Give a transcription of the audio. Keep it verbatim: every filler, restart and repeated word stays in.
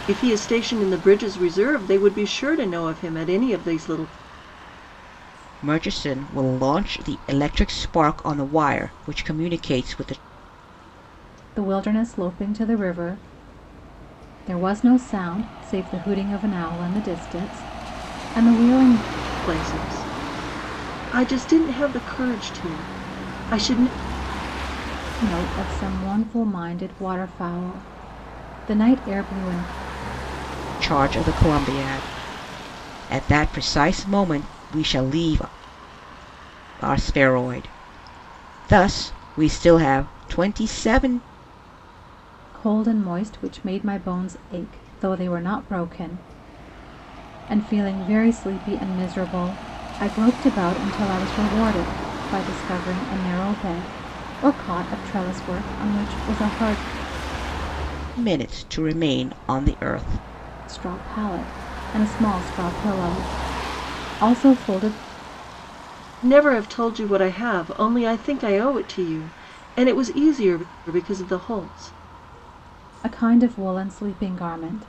If he is stationed in the Bridges Reserve, they would be sure to know of him at any of these little... Murchison will launch the electric spark on a wire, which communicates with the... The wilderness sloping to the river. There was no sound, save the hooting of an owl in the distance, and the wheeling places. I just didn't have the courage to. I shouldn't... Note of some mournful-minded waterfowl. The night air blew in charge of the Columbiad. At that precise moment we shall leave our spheroid. Thus we still have twenty-seven... Cold and moist, which made my bones ache, though they were not broken. And feeling very sleepy and miserable, I groped about until I was rewarded by discovering a narrow bed, or cot of trellis work on which was a hard minutes to remain on the earth, straw pallet, and a small straw pillow, also folded. Never have told you what I have, only I think I owe it to you, and it was easier because of the holes. A kind of woolen sleeping garment,